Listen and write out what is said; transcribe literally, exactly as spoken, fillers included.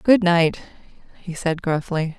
"Good night," he said gruffly.